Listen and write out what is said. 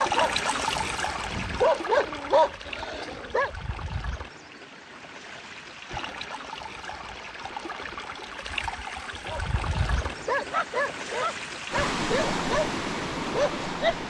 (no speech)